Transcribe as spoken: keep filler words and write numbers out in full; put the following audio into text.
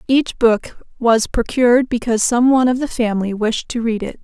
Each book was procured because someone of the family wished to read it.